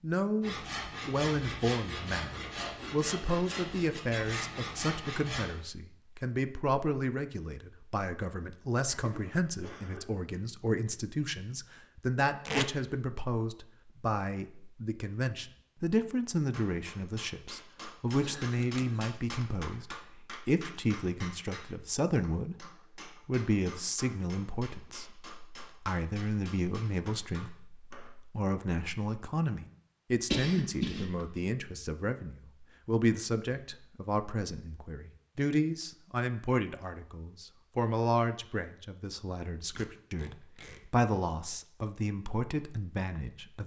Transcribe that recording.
No well-informed man will suppose that the affairs of such a confederacy can be properly regulated by a government less comprehensive in its organs or institutions than that which has been proposed by the convention. The difference in the duration of the ships of which the navy might be composed, if chiefly constructed of southern would be of signal importance, either in the view of naval strength or of national economy. Its tendency to promote the interests of revenue will be the subject of our present inquiry. Duties on imported articles form a large branch of this latter description, by the loss of the important advantage of